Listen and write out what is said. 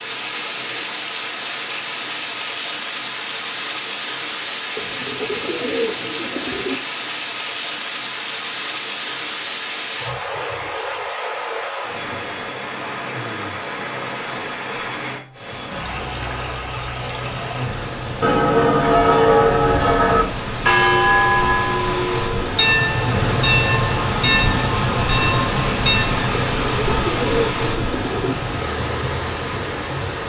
(no speech)